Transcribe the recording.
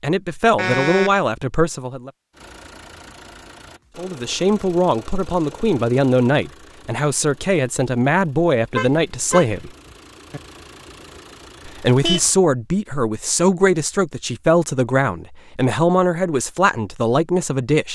And it befell that a little while after Percival had left, told of the shameful wrong put upon the queen by the unknown knight, and how Sir Kay had sent a mad boy after the knight to slay him, and with his sword beat her with so great a stroke that she fell to the ground, and the helm on her head was flattened to the likeness of a dish.